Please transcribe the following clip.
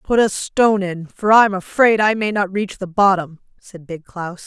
"Put a stone in, for I'm afraid I may not reach the bottom," said Big Klaus.